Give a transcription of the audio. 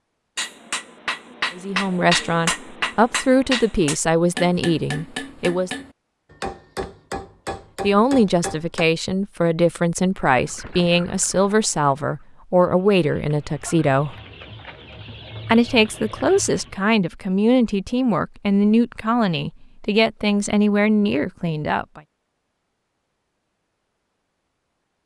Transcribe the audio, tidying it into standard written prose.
Cozy home restaurant. Up through to the piece I was then eating. It was the only justification for a difference in price being a silver salver or a waiter in a tuxedo. And it takes the closest kind of community teamwork in the Newt Colony to get things anywhere near cleaned up.